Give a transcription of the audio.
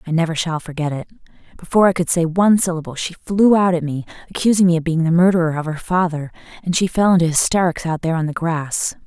I never shall forget it. Before I could say one syllable, she flew out at me, accusing me of being the murderer of her father, and she fell into hysterics out there on the grass.